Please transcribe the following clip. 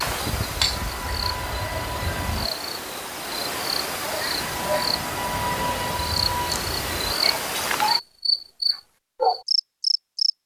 (no speech)